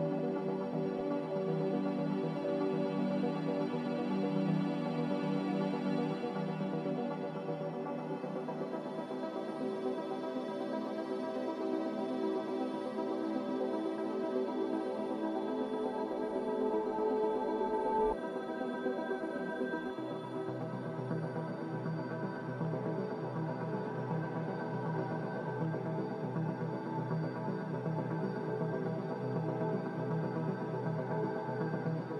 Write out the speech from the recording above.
(no speech)